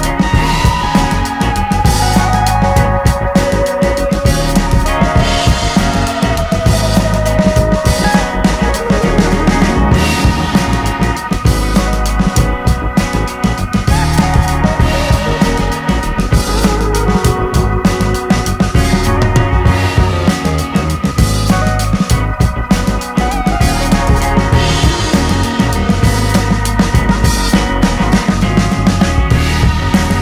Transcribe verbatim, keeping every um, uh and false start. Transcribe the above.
(no speech)